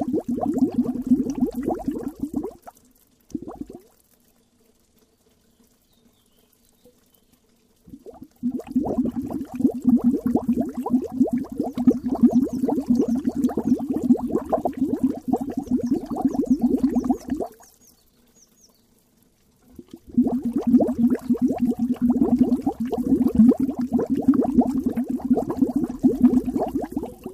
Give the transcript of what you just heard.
(no speech)